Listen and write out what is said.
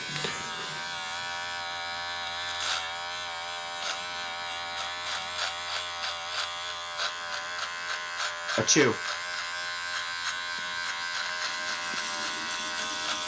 A 2.